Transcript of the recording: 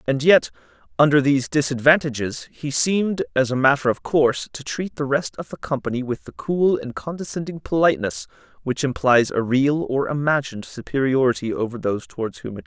And yet, under these disadvantages, he seemed, as a matter of course, to treat the rest of the company with the cool and condescending politeness which implies a real or imagined superiority over those towards whom it